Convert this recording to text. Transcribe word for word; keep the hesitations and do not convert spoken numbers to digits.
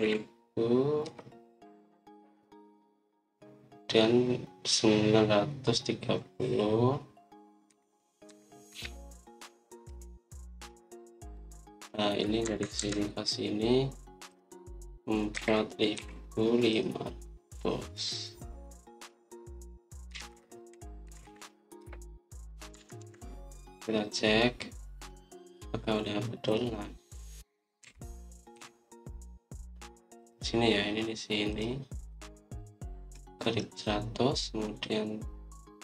ribu dan sembilan ratus tiga puluh nah ini dari sini ke sini empat ribu lima ratus kita cek apakah udah betul. Nah sini ya, ini di sini seribu seratus kemudian